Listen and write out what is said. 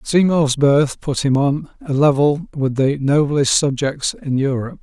Zemaul's birth put him on a level with the noblest subjects in Europe.